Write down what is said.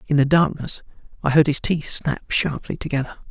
In the darkness, I heard his teeth snap sharply together.